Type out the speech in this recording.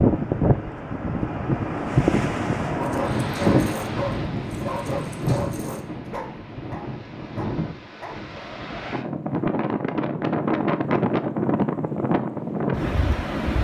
(no speech)